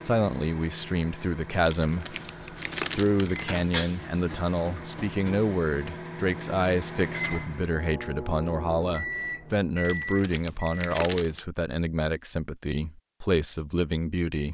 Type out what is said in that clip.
Silently we streamed through the chasm, through the canyon and the tunnel, speaking no word, Drake's eyes fixed with bitter hatred upon Norhala, Ventnor brooding upon her always with that enigmatic sympathy, place of living beauty.